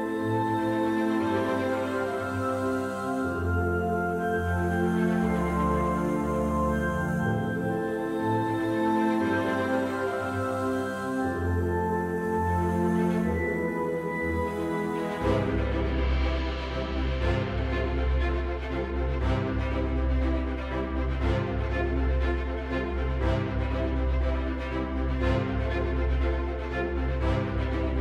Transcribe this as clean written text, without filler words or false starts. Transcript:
(no speech)